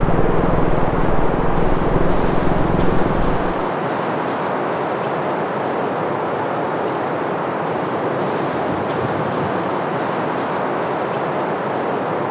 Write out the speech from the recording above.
(no speech)